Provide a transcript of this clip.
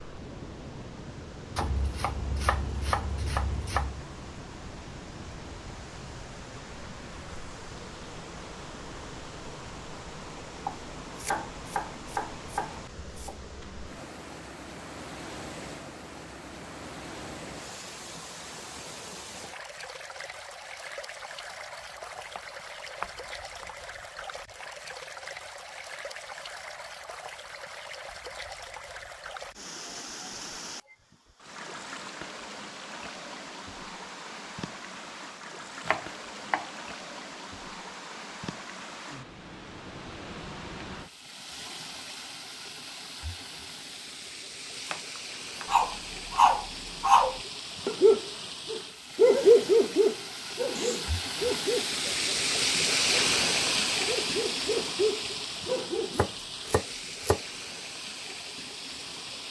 (no speech)